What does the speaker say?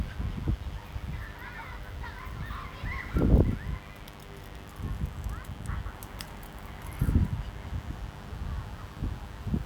(no speech)